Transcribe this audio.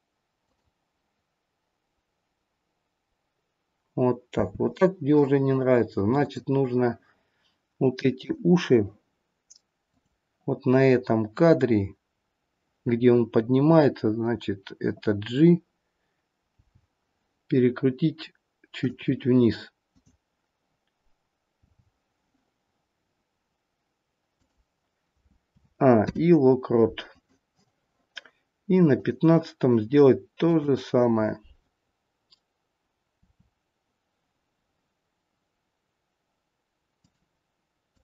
Вот так. Вот так мне уже не нравится. Значит, нужно вот эти уши вот на этом кадре, где он поднимается, значит, это G, перекрутить чуть-чуть вниз. И локрот. И на 15-м сделать то же самое.